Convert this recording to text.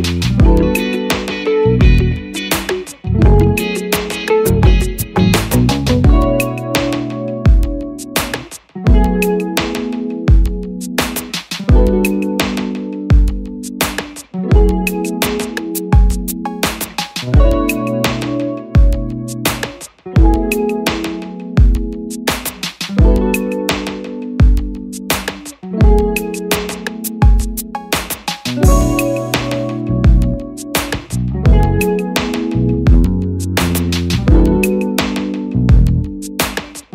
(no speech)